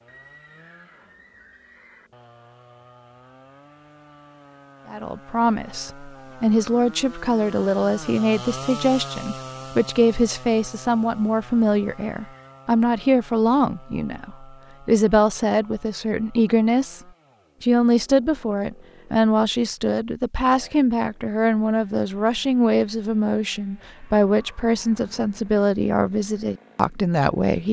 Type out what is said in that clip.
That old promise, and his lordship colored a little as he made this suggestion, which gave his face a somewhat more familiar air. "I'm not here for long, you know," Isabel said with a certain eagerness. She only stood before it, and while she stood, the past came back to her in one of those rushing waves of emotion by which persons of sensibility are visited. Talked in that way,